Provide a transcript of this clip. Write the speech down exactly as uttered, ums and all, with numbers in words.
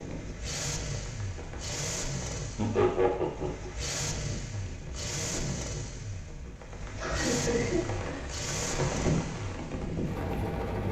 (no speech)